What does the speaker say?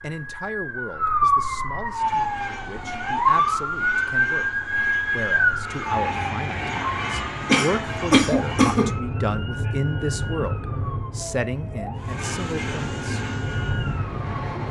An entire world is the smallest unit with which the absolute can work, whereas to our finite minds, work for the better ought to be done within this world, setting in at single points.